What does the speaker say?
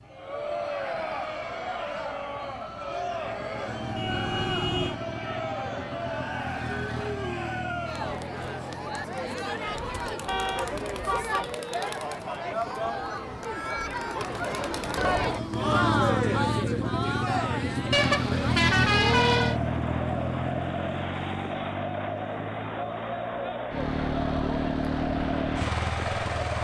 (no speech)